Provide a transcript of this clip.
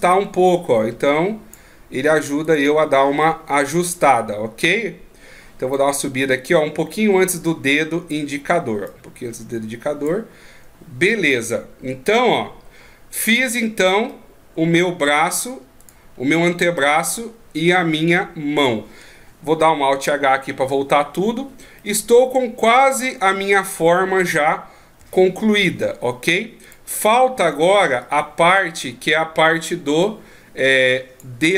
tá um pouco, ó. Então, ele ajuda eu a dar uma ajustada, ok? Então, eu vou dar uma subida aqui, ó, um pouquinho antes do dedo indicador. Um pouquinho antes do dedo indicador. Beleza. Então, ó, fiz, então, o meu braço, o meu antebraço e a minha mão. Vou dar um Alt H aqui para voltar tudo. Estou com quase a minha forma já concluída, ok? Falta agora a parte que é a parte do dedo.